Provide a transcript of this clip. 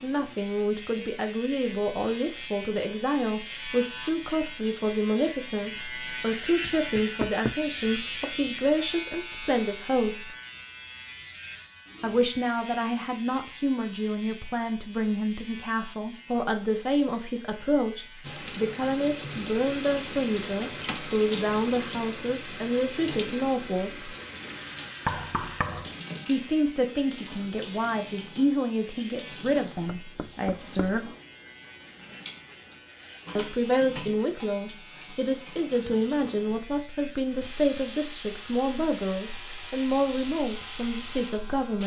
Nothing which could be agreeable or useful to the exile was too costly for the munificence, or too fitting for the attention of his gracious and splendid host. I wish now that I had not humoured you in your plan to bring him to the castle. For at the fame of his approach, the colonists burned their furniture, pulled down their houses, and retreated northward. He seems to think he can get wives as easily as he gets rid of them, I observe. As prevailed in Wicklow, it is easy to imagine what must have been the state of districts more barbarous and more remote from the seat of government.